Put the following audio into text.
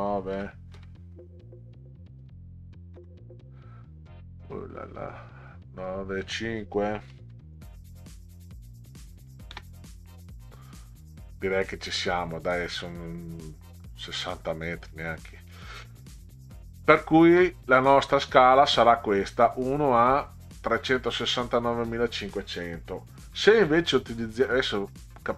Vabbè. Oh là là. 9, 5. Direi che ci siamo, dai, sono 60 metri neanche. Per cui la nostra scala sarà questa, 1 a 369.500. Se invece utilizziamo, adesso